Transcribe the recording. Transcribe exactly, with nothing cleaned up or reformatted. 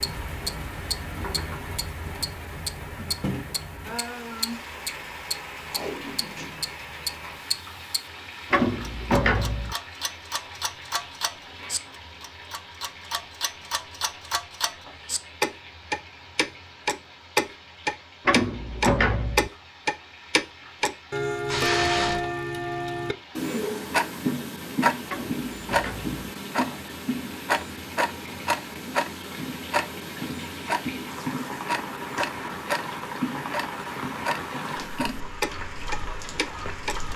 (no speech)